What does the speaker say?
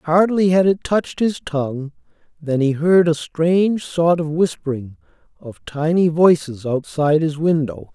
Hardly had it touched his tongue than he heard a strange sort of whispering of tiny voices outside his window.